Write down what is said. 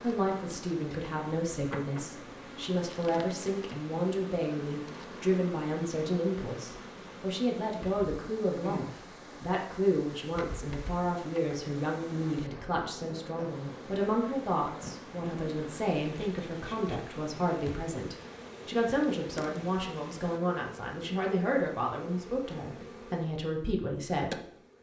Her life with Stephen could have no sacredness. She must forever sink and wander vaguely, driven by uncertain impulse. For she had let go the clue of love, that clue which once in the far-off years her young need had clutched so strongly. But among her thoughts, what others would say and think of her conduct was hardly present. She got so much absorbed in watching what was going on outside that she hardly heard her father when he spoke to her. Then he had to repeat what he said.